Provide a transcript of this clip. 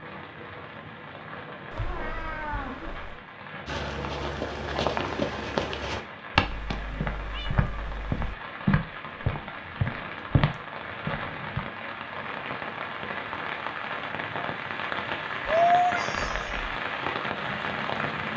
(no speech)